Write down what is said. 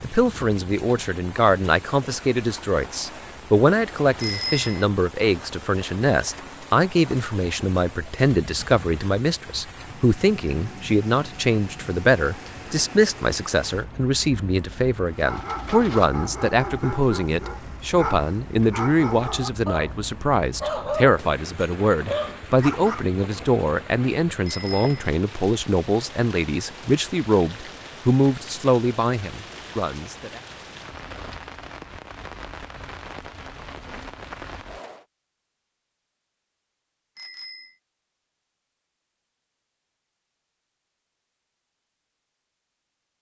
The pilferings of the orchard and garden I confiscated as droits, but when I had collected a sufficient number of eggs to furnish a nest, I gave information of my pretended discovery to my mistress, who, thinking she had not changed for the better, dismissed my successor and received me into favor again. The story runs that after composing it, Chopin, in the dreary watches of the night, was surprised, terrified is a better word, by the opening of his door and the entrance of a long train of Polish nobles and ladies, richly robed, who moved slowly by him. Runs that